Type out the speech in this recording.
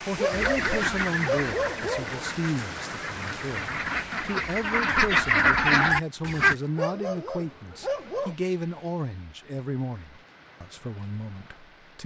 For to every person on board the several steamers that came ashore, to every person with whom he had so much as a nodding acquaintance, he gave an orange every morning, for one moment.